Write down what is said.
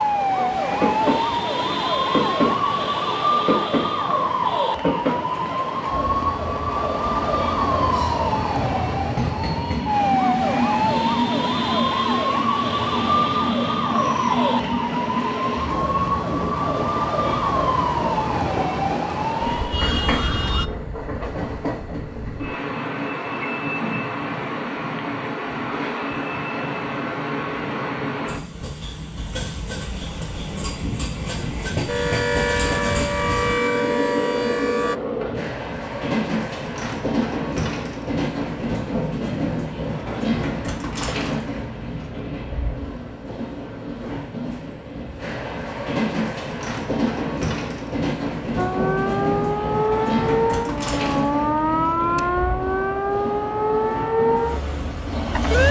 (no speech)